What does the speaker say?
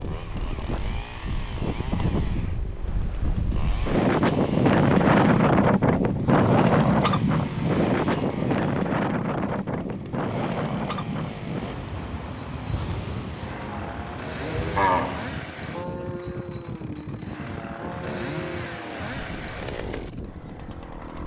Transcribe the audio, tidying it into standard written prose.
(no speech)